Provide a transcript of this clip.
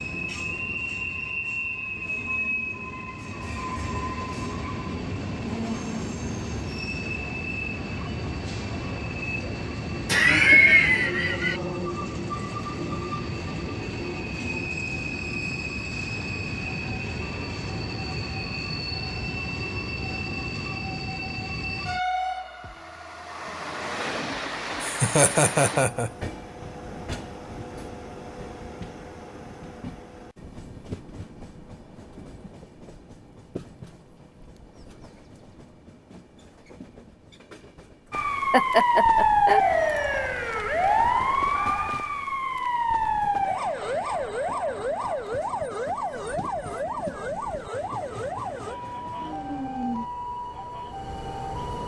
(no speech)